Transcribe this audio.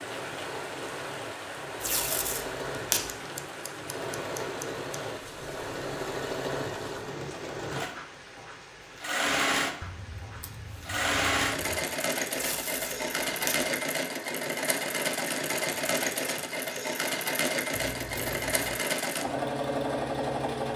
(no speech)